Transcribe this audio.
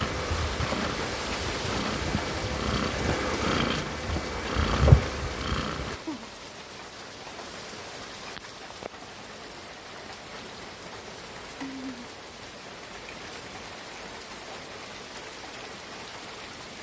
(no speech)